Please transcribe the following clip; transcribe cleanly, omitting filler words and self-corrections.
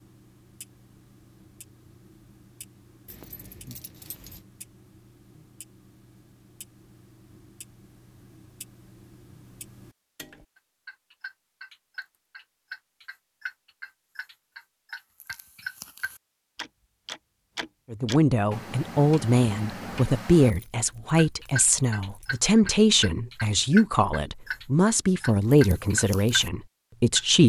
The window, an old man with a beard as white as snow. The temptation, as you call it, must be for later consideration. It's cheap.